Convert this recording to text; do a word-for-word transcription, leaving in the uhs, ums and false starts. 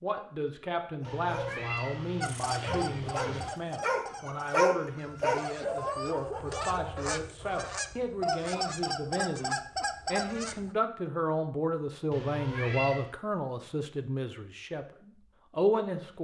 What does Captain Blastblow mean by treating me in this manner, when I ordered him to be at this wharf precisely at seven? He had regained his divinity, and he conducted her on board of the Sylvania while the colonel assisted Missus Shepherd. Owen escorted